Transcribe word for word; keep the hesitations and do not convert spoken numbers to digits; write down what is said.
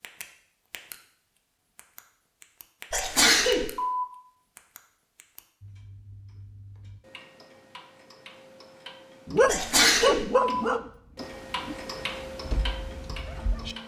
(no speech)